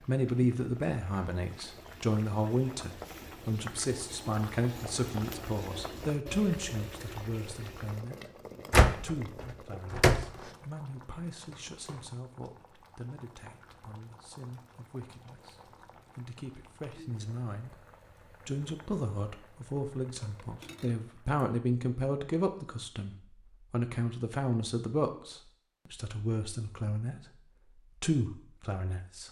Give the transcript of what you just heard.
Many believe that the bear hibernates during the whole winter and subsists by mechanically sucking its paws. There are 2 instruments that are worse than a clarinet. 2 clarinets. A man who piously shuts himself up to meditate on the sin of wickedness and to keep it fresh in his mind, joins a brotherhood of awful examples. They have apparently been compelled to give up the custom on account of the foulness of the books, which that are worse than a clarinet. 2 clarinets.